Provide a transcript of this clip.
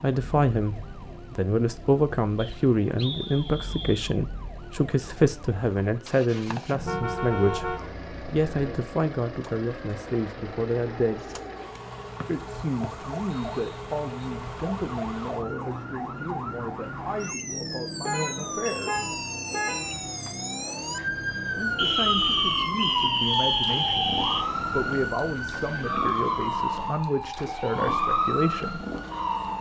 I defy him. Then Will is overcome by fury and intoxication, shook his fist to heaven and said in blasphemous language, "Yes, I defy God to carry off my slaves before they are dead." It seems to me that all you gentlemen know a great deal more than I do about my own affairs. It is the scientific use of the imagination, but we have always some material basis on which to start our speculation.